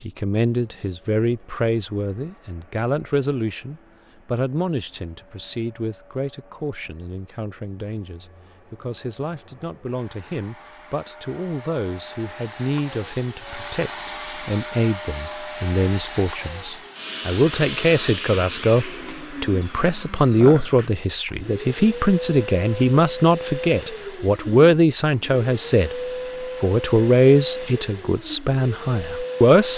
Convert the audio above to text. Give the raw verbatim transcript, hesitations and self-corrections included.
He commended his very praiseworthy and gallant resolution, but admonished him to proceed with greater caution in encountering dangers, because his life did not belong to him, but to all those who had need of him to protect and aid them in their misfortunes. "I will take care," said Carrasco, "to impress upon the author of the history that if he prints it again, he must not forget what worthy Sancho has said, for it will raise it a good span higher. Worse,